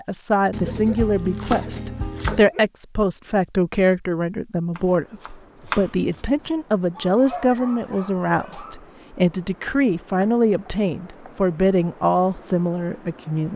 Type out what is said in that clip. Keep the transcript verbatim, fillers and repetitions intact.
aside the singular bequest, their ex post facto character rendered them abortive. But the attention of a jealous government was aroused, and a decree finally obtained forbidding all similar accumulations.